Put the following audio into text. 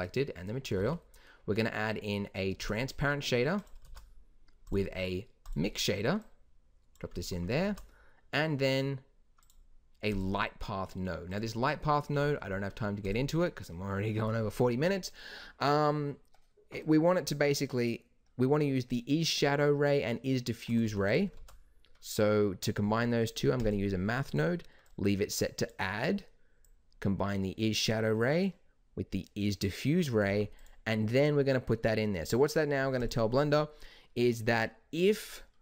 selected and the material. We're going to add in a transparent shader with a mix shader. Drop this in there. And then a light path node. Now this light path node, I don't have time to get into it because I'm already going over 40 minutes. We want it to basically, we want to use the is shadow ray and is diffuse ray. So to combine those two, I'm going to use a math node, leave it set to add, combine the is shadow ray with the is diffuse ray, and then we're going to put that in there. So what's that now going to tell Blender is that if